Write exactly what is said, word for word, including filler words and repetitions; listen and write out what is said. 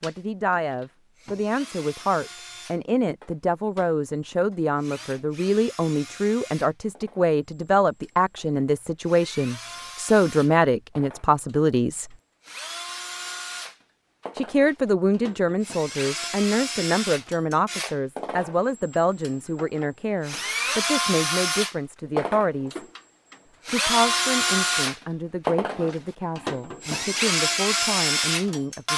What did he die of? For the answer was heart, and in it the devil rose and showed the onlooker the really only true and artistic way to develop the action in this situation, so dramatic in its possibilities. She cared for the wounded German soldiers and nursed a number of German officers, as well as the Belgians who were in her care, but this made no difference to the authorities. She paused for an instant under the great gate of the castle and took in the full time and meaning of the